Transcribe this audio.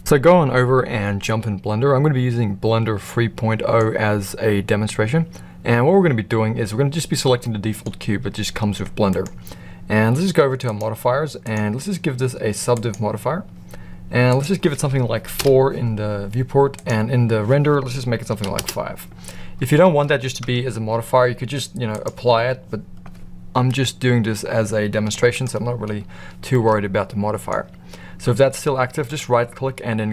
So go on over and jump in Blender. I'm going to be using Blender 3.0 as a demonstration. And what we're going to be doing is we're going to just be selecting the default cube that just comes with Blender. And let's just go over to our modifiers and let's just give this a subdiv modifier. And let's just give it something like 4 in the viewport, and in the render, let's just make it something like 5. If you don't want that just to be as a modifier, you could just, apply it, but I'm just doing this as a demonstration, so I'm not really too worried about the modifier. So if that's still active, just right click and then